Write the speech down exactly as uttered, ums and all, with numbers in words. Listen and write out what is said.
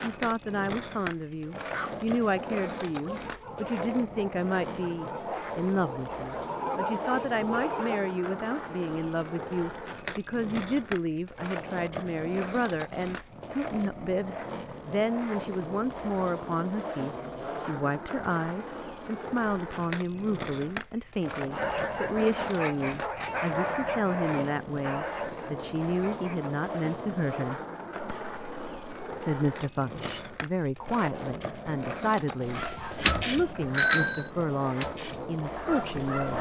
You thought that I was fond of you. You knew I cared for you, but you didn't think I might be in love with you. But you thought that I might marry you without being in love with you, because you did believe I had tried to marry your brother, and... Help me up, Bibbs. Then, when she was once more upon her feet, she wiped her eyes and smiled upon him ruefully and faintly, but reassuringly, as if to tell him in that way that she knew he had not meant to hurt her. Said Mister Fyshe, very quietly and decidedly, looking at Mister Furlong in a searching way.